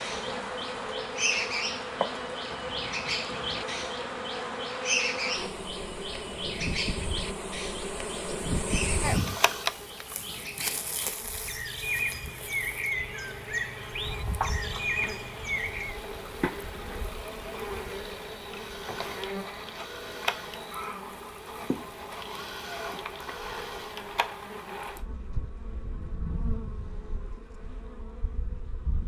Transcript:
(no speech)